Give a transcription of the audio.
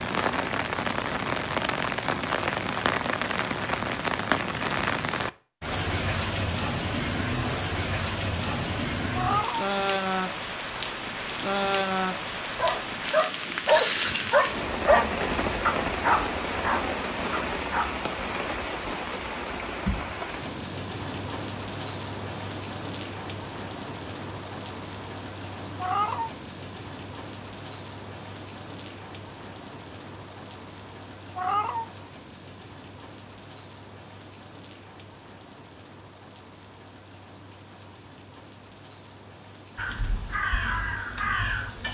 (no speech)